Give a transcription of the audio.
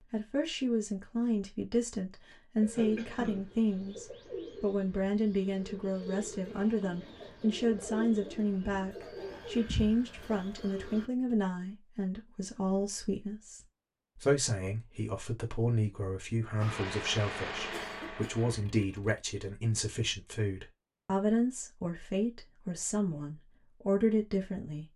At first she was inclined to be distant and say cutting things, but when Brandon began to grow restive under them and showed signs of turning back, she changed front in the twinkling of an eye and was all sweetness. So saying, he offered the poor negro a few handfuls of shellfish, which was indeed wretched and insufficient food. Providence, or fate, or someone, ordered it differently,